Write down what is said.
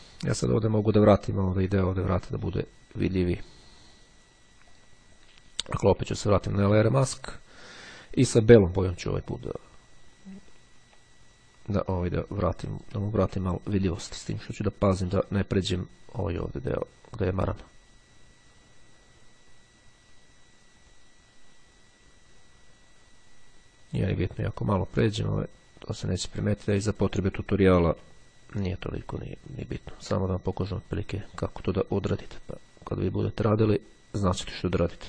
Ja sad ovdje mogu da vratim ovaj deo ovdje vrata da bude vidljivi. Dakle, opet ću se vratim na layer mask i sa belom bojom ću ovaj put da mu vratim malo vidljivost, s tim što ću da pazim da ne pređem ovaj ovdje deo gdje je maran. Nije bitno, jako malo pređem, to se neće primetiti, a i za potrebe tutoriala nije toliko ni bitno. Samo da vam pokažem otprilike kako to da odradite, pa kad vi budete radili, znaćete što da radite.